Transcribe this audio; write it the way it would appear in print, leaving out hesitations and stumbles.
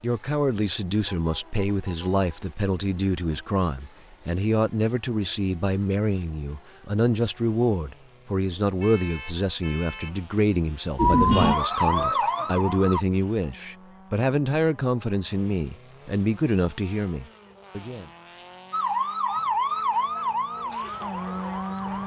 Your cowardly seducer must pay with his life the penalty due to his crime, and he ought never to receive by marrying you an unjust reward, for he is not worthy of possessing you after degrading himself by the vilest conduct. I will do anything you wish, but have entire confidence in me, and be good enough to hear me. Again.